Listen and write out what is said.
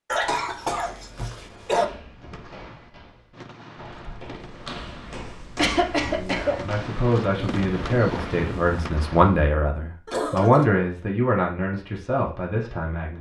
I suppose I shall be in a terrible state of earnestness one day or other. My wonder is that you are not in earnest yourself by this time, Agnes.